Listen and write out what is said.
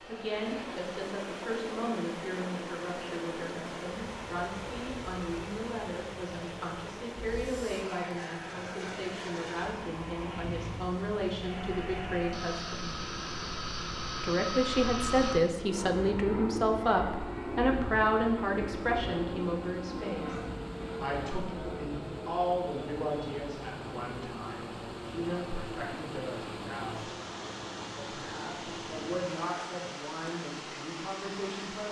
Again, as just at the first moment of hearing of her rupture with her husband, Bronski, on reading the letter, was unconsciously carried away by the natural sensation aroused in him by his own relation to the betrayed husband. Directly she had said this, he suddenly drew himself up, and a proud and hard expression came over his face. I took in all the new ideas at one time, even perfectibility now. But would not such blind and true conversation